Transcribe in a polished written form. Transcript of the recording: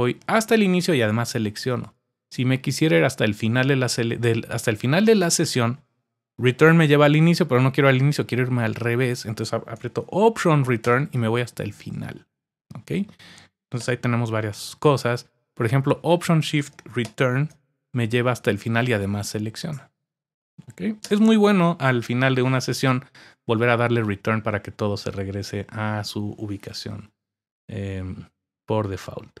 voy hasta el inicio y además selecciono. Si me quisiera ir hasta el final de la sesión, Return me lleva al inicio, pero no quiero al inicio, quiero irme al revés. Entonces aprieto Option Return y me voy hasta el final. ¿Ok? Entonces ahí tenemos varias cosas. Por ejemplo, Option Shift Return me lleva hasta el final y además selecciona. ¿Ok? Es muy bueno al final de una sesión volver a darle Return para que todo se regrese a su ubicación por default.